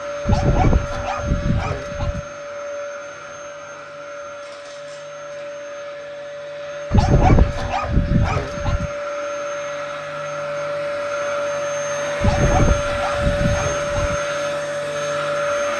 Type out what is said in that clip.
(no speech)